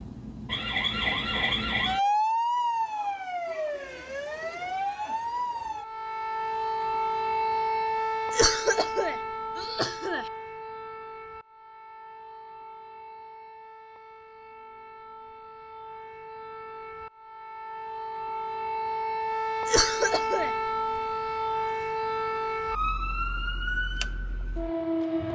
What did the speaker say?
(no speech)